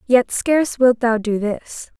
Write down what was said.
Yet scarce wilt thou do this.